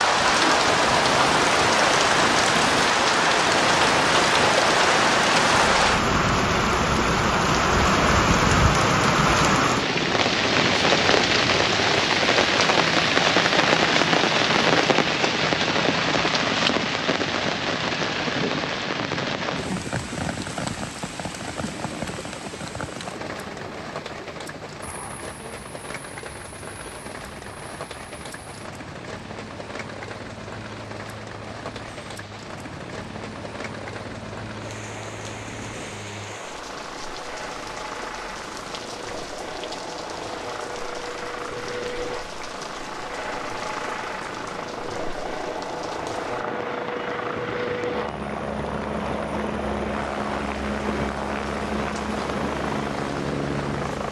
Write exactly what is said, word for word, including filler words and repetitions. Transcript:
(no speech)